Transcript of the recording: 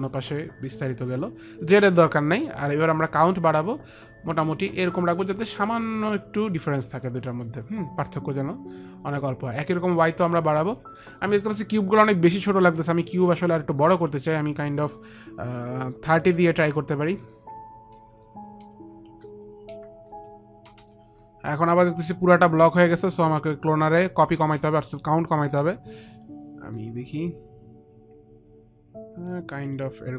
পাশে বিস্তারিত গেল, জেডের দরকার নেই। আর এবার আমরা কাউন্ট বাড়াবো, মোটামুটি এরকম রাখবো যাতে সামান্য একটু ডিফারেন্স থাকে দুটার মধ্যে, পার্থক্য যেন অনেক অল্প হয়। একই রকম ওয়াই তো আমরা বাড়াবো। আমি দেখতে পাচ্ছি কিউবগুলো অনেক বেশি ছোটো লাগতেছে, আমি কিউব আসলে আর একটু বড়ো করতে চাই। আমি কাইন্ড অফ 30 দিয়ে ট্রাই করতে পারি। এখন আবার দেখতেছি পুরাটা ব্লক হয়ে গেছে, সো আমাকে ক্লোনারে কপি কমাইতে হবে, অর্থাৎ কাউন্ট কমাইতে হবে। আমি দেখি কাইন্ড অফ